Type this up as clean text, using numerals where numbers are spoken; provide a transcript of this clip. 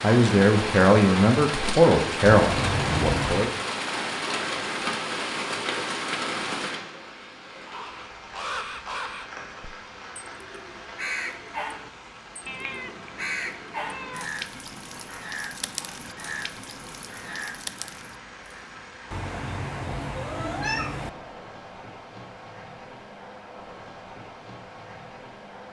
I was there with Carol, you remember? Oh, Carol. What for?